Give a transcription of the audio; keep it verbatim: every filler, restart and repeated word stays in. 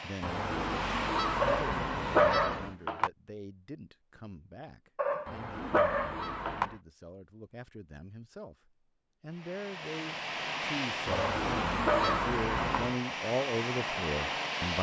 then people began to wonder that they didn't come back, and he went into the cellar to look after them himself. And there they too saw beer running all over the floor, and